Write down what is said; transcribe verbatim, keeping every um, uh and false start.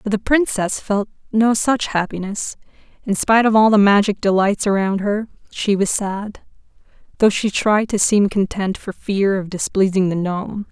But the princess felt no such happiness. In spite of all the magic delights around her, she was sad, though she tried to seem content for fear of displeasing the gnome.